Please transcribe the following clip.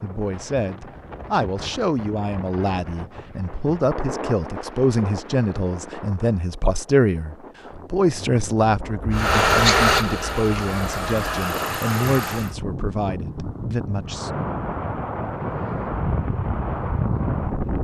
The boy said, "I will show you I am a laddie," and pulled up his kilt, exposing his genitals and then his posterior. Boisterous laughter greeted this indecent exposure and suggestion, and more drinks were provided.